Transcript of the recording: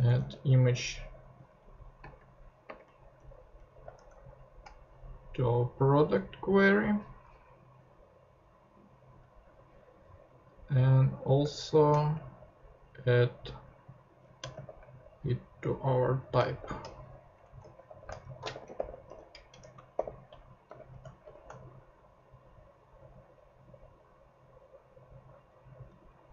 add image to our product query, and also add it to our type.